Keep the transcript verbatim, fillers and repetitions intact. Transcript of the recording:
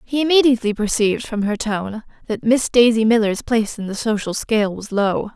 He immediately perceived from her tone that Miss Daisy Miller's place in the social scale was low.